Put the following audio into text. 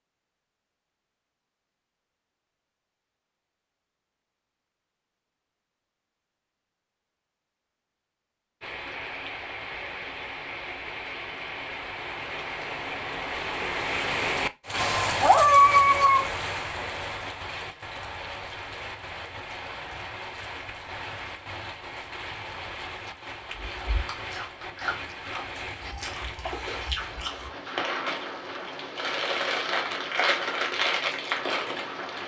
(no speech)